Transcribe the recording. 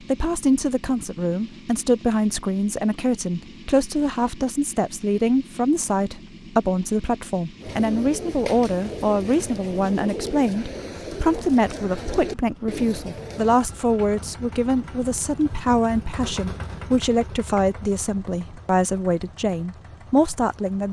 They passed into the concert room and stood behind screens and a curtain, close to the half-dozen steps leading from the side up onto the platform. An unreasonable order, or a reasonable one unexplained, promptly met with a point-blank refusal. The last 4 words were given with a sudden power and passion which electrified the assembly. Rise awaited Jane, more startling than